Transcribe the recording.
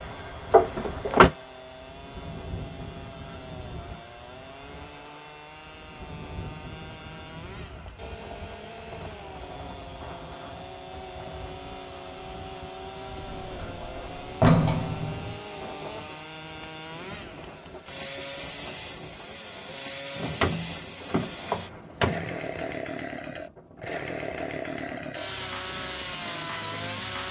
(no speech)